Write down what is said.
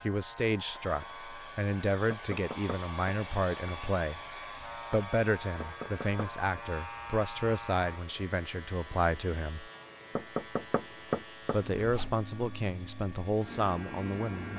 He was stage-struck, and endeavored to get even a minor part in a play. But Betterton, the famous actor, thrust her aside when she ventured to apply to him. But the irresponsible king spent the whole sum on the women